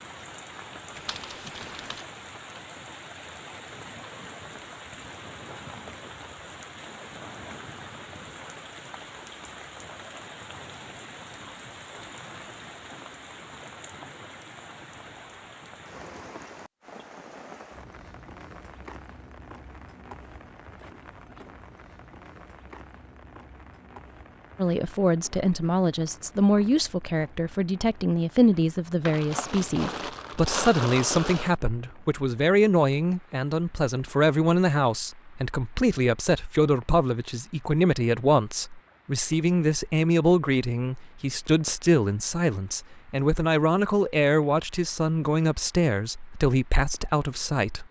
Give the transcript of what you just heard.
Really affords to entomologists the more useful character for detecting the affinities of the various species. But suddenly something happened which was very annoying and unpleasant for everyone in the house, and completely upset Fyodor Pavlovitch's equanimity at once. Receiving this amiable greeting, he stood still in silence, and with an ironical air watched his son going upstairs till he passed out of sight.